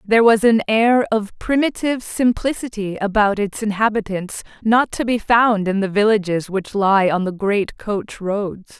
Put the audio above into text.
There was an air of primitive simplicity about its inhabitants, not to be found in the villages which lie on the great coach roads.